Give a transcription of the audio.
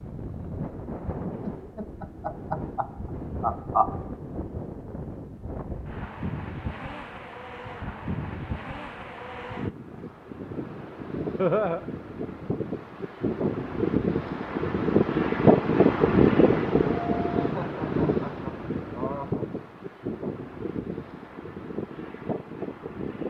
(no speech)